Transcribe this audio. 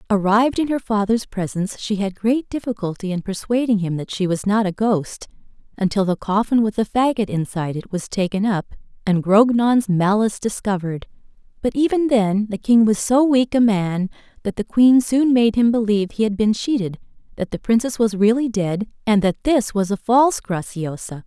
Arrived in her father's presence, she had great difficulty in persuading him that she was not a ghost, until the coffin with the faggot inside it was taken up, and Grognon's malice discovered. But even then the king was so weak a man that the queen soon made him believe he had been cheated, that the princess was really dead, and that this was a false Graciosa.